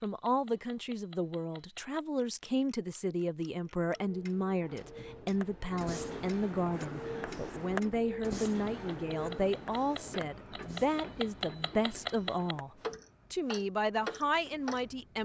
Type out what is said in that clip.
From all the countries of the world, travelers came to the city of the emperor and admired it, and the palace, and the garden. But when they heard the nightingale, they all said, "That is the best of all." "To me, by the high and mighty